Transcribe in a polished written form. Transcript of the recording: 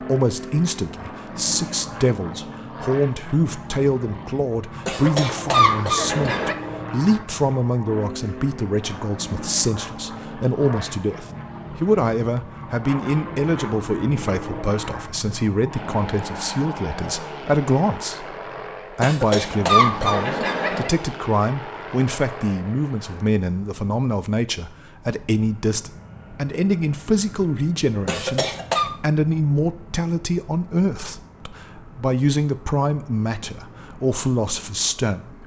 Almost instantly, 6 devils, horned, hoofed, tailed, and clawed, breathing fire and smoke, leaped from among the rocks and beat the wretched goldsmith senseless and almost to death. He would, however, have been ineligible for any faithful post office, since he read the contents of sealed letters at a glance, and by his clairvoyant powers detected crime, or in fact the movements of men and the phenomena of nature, at any distance, and ending in physical regeneration and an immortality on earth by using the prime matter or philosopher's stone.